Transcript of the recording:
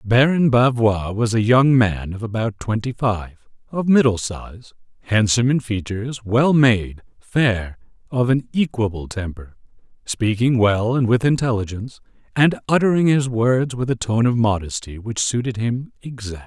Baron Bavois was a young man of about 25, of middle size, handsome in features, well-made, fair, of an equable temper, speaking well and with intelligence, and uttering his words with a tone of modesty which suited him exactly.